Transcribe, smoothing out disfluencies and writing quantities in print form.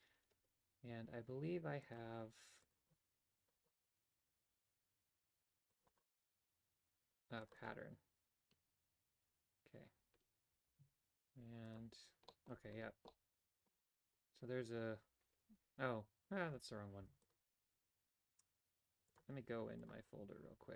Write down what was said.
And I believe I have a pattern. Okay. And okay, yeah. So there's a that's the wrong one. Let me go into my folder real quick.